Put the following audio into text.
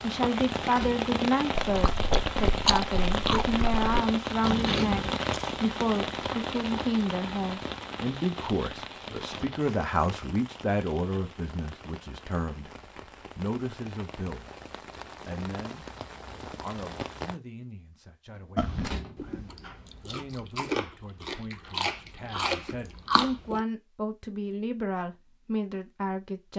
"We shall bid father good night first," said Catherine, putting her arms round his neck before he could hinder her. In due course, the Speaker of the House reached that order of business which is termed notices of bills, and then on one of the Indians shied away from him, running obliquely toward the point to which Tad was headed. "I think one ought to be liberal," Mildred argued